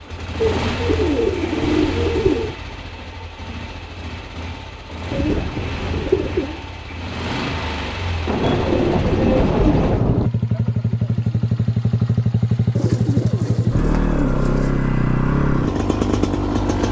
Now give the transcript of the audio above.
(no speech)